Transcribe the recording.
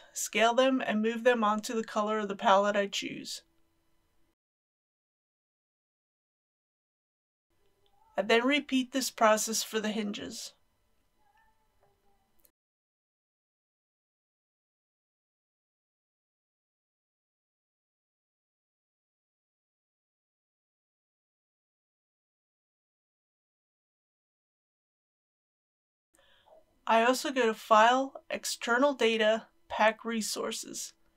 scale them, and move them onto the color of the palette I choose. I then repeat this process for the hinges. I also go to File, External Data, Pack Resources.